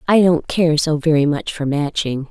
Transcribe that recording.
I don't care so very much for matching.